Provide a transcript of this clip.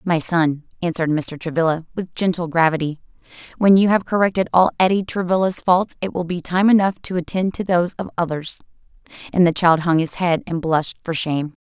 "My son," answered Mr. Travilla with gentle gravity, "when you have corrected all Eddie Travilla's faults, it will be time enough to attend to those of others." And the child hung his head and blushed for shame.